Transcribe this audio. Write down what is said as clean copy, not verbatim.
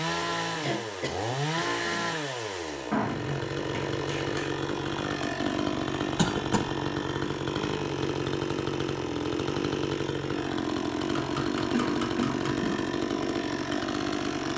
(no speech)